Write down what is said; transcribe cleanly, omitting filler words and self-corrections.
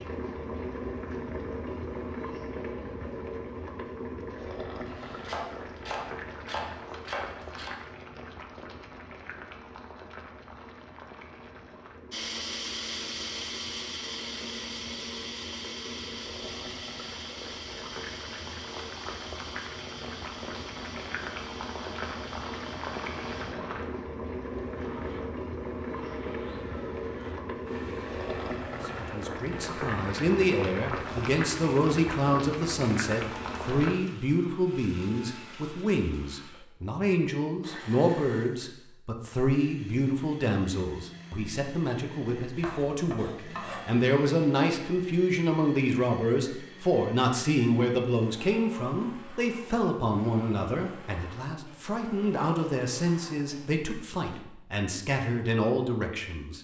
Great stars in the air, against the rosy clouds of the sunset, 3 beautiful beings with wings, not angels nor birds, but 3 beautiful damsels. He set the magical whip as before to work, and there was a nice confusion among these robbers, for, not seeing where the blows came from, they fell upon one another, and at last, frightened out of their senses, they took flight and scattered in all directions.